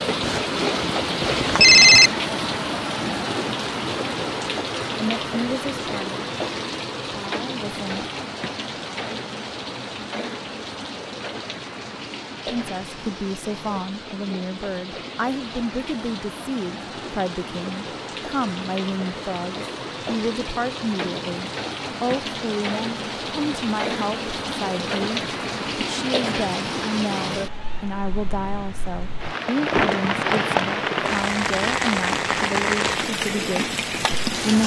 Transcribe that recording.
Ini resisten. Princess could be so fond of a mere bird. I have been wickedly deceived, cried the king. Come, my winged frogs, we will depart immediately. Oh, Florina, come to my help, sighed he. She is dead, I know, and I will die also. Many pigeons did so, flying day and night to the city gates.